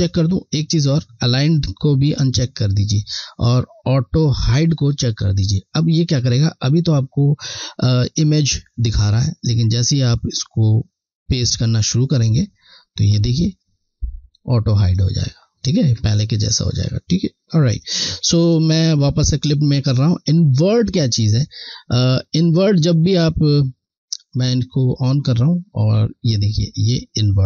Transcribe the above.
Check कर दूं। एक चीज और, अलाइंड को भी अनचेक कर दीजिए और ऑटो हाइड को चेक कर दीजिए। अब ये क्या करेगा, अभी तो आपको इमेज दिखा रहा है, लेकिन जैसे ही आप इसको पेस्ट करना शुरू करेंगे तो ये देखिए ऑटो हाइड हो जाएगा, ठीक है, पहले के जैसा हो जाएगा, ठीक है। ऑलराइट, सो मैं वापस से क्लिप में कर रहा हूँ। इनवर्ट क्या चीज़ है, इनवर्ट जब भी आप, मैं इनको ऑन कर रहा हूँ और ये देखिए ये इनवर्ट